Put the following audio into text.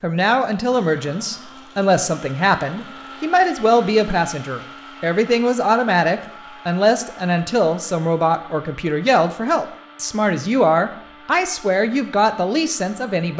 From now until emergence, unless something happened, he might as well be a passenger. Everything was automatic, unless and until some robot or computer yelled for help. Smart as you are, I swear you've got the least sense of anybody.